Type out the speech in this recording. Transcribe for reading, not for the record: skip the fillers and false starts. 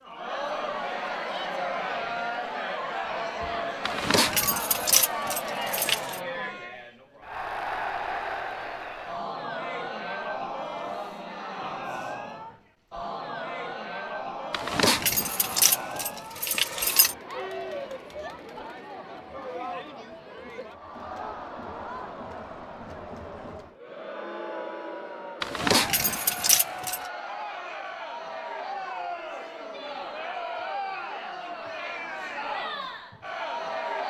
(no speech)